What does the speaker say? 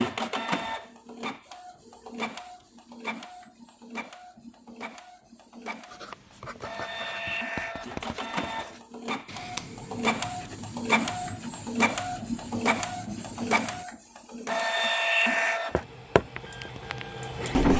(no speech)